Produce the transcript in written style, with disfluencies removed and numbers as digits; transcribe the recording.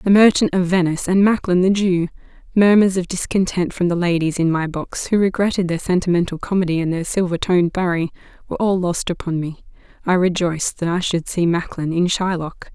the merchant of Venice, and Macklin the Jew. Murmurs of discontent from the ladies in my box, who regretted their sentimental comedy and their silver-toned Barry, were all lost upon me. I rejoiced that I should see Macklin in Shylock.